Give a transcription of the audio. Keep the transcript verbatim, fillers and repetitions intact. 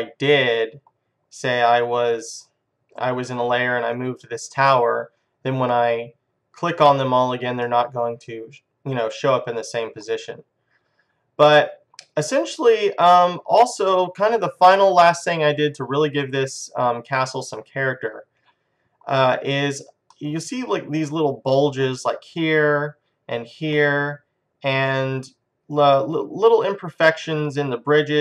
did, say I was I was in a layer and I moved this tower, then when I click on them all again, they're not going to, you know, show up in the same position. But essentially, um, also kind of the final last thing I did to really give this um, castle some character uh, is you see like these little bulges like here and here, and little imperfections in the bridges.